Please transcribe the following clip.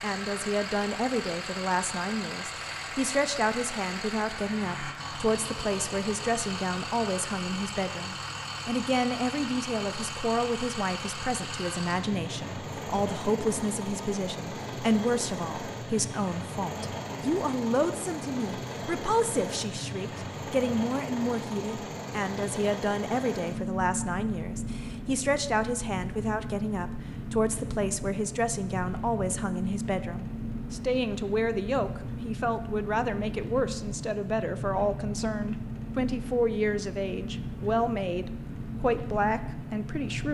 and as he had done every day for the last 9 years, he stretched out his hand without getting up, towards the place where his dressing-gown always hung in his bedroom. And again, every detail of his quarrel with his wife was present to his imagination, all the hopelessness of his position, and worst of all, his own fault. "You are loathsome to me, repulsive," she shrieked, getting more and more heated, and as he had done every day for the last 9 years, he stretched out his hand without getting up, towards the place where his dressing-gown always hung in his bedroom. Staying to wear the yoke, he felt, would rather make it worse instead of better for all concerned. 24 years of age, well-made, quite black, and pretty shrewd.